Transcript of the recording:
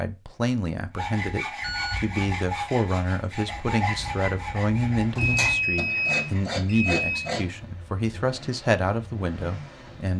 I plainly apprehended it to be the forerunner of his putting his threat of throwing him into the street in immediate execution, for he thrust his head out of the window, and